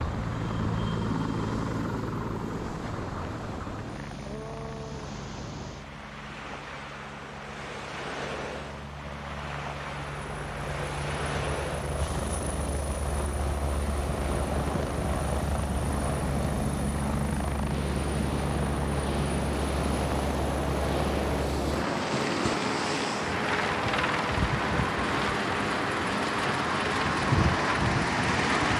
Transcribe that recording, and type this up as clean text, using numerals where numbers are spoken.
(no speech)